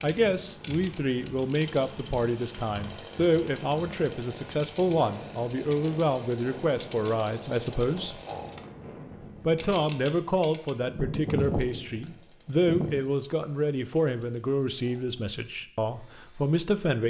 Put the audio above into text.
I guess we three will make up the party this time. Though if our trip is a successful one, I'll be overwhelmed with requests for rides, I suppose. But Tom never called for that particular pastry, though it was gotten ready for him when the girl received his message. For Mr. Fenwick